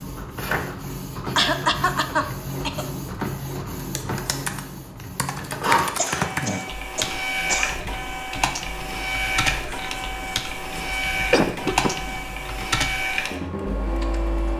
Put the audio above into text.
(no speech)